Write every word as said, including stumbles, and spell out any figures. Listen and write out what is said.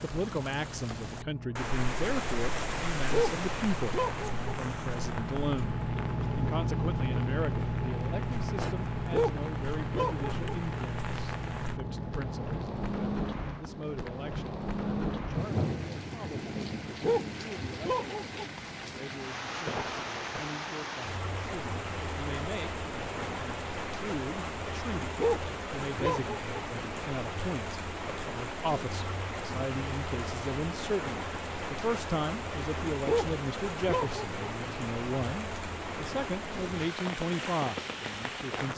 The political maxims of the country depend therefore on the mass of the people, from the president alone. And consequently, in America, the elective system has no very prejudicial influence on fixed principles. This mode of election is probably you may make food treaty. You may designate and appoint a public officer, deciding in cases of uncertainty. The first time was at the election of Mister Jefferson in eighteen oh one. The second was in eighteen twenty-five, when Mister